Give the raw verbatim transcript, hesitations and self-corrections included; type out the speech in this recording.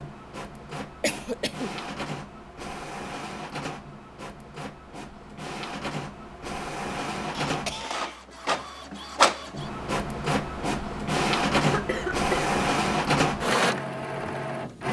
(no speech)